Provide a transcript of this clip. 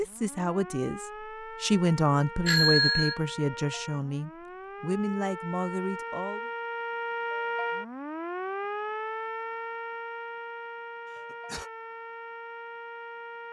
This is how it is," she went on, putting away the paper she had just shown me. "Women like Marguerite all..."